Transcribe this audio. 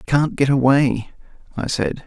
"Can't get away," I said.